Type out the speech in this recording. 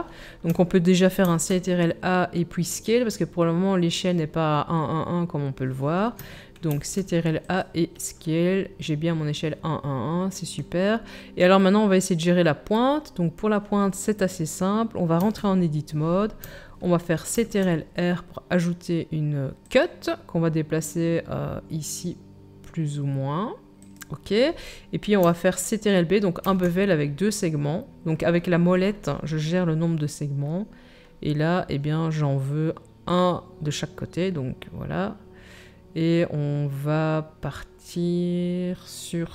Donc on peut déjà faire un CTRL-A et puis scale, parce que pour le moment l'échelle n'est pas 1, 1, 1 comme on peut le voir. Donc CTRL-A et scale, j'ai bien mon échelle 1, 1, 1, c'est super. Et alors maintenant on va essayer de gérer la pointe. Donc pour la pointe c'est assez simple, on va rentrer en Edit Mode. On va faire CTRL-R pour ajouter une cut qu'on va déplacer ici plus ou moins. Ok, et puis on va faire CTRL-B, donc un bevel avec 2 segments. Donc avec la molette, je gère le nombre de segments. Et là, eh bien, j'en veux un de chaque côté, donc voilà. Et on va partir sur